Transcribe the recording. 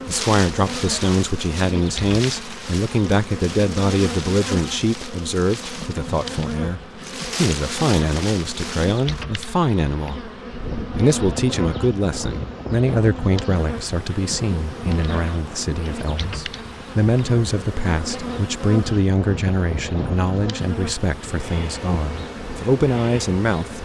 The squire dropped the stones which he had in his hands, and looking back at the dead body of the belligerent sheep, observed, with a thoughtful air, "He is a fine animal, Mr. Crayon, a fine animal. And this will teach him a good lesson." Many other quaint relics are to be seen in and around the city of Elms. Mementos of the past, which bring to the younger generation knowledge and respect for things gone. With open eyes and mouth,